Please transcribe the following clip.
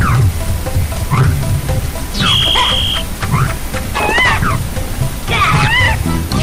(no speech)